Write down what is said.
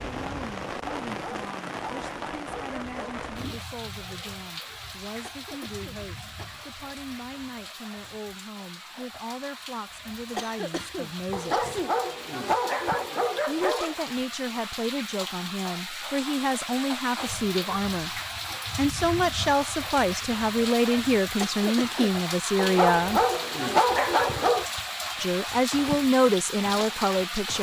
which the prince had imagined to be the souls of the jam, was the Hebrew host, departing by night from their old home, with all their flocks under the guidance of Moses. You would think that nature had played a joke on him, for he has only half a suit of armor. And so much shall suffice to have related here concerning the king of Assyria. As you will notice in our colored picture.